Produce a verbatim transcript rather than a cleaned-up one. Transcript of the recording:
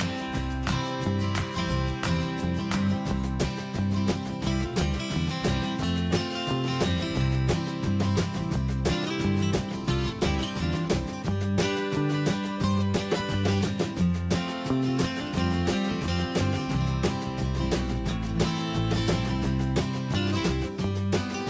(no speech)